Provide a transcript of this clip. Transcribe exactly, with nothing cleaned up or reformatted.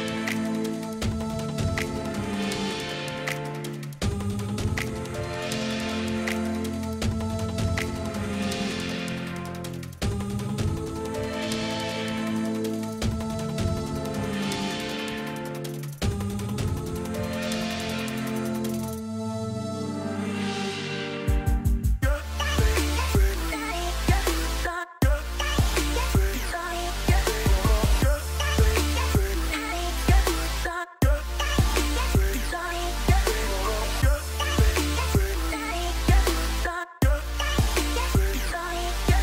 (no speech)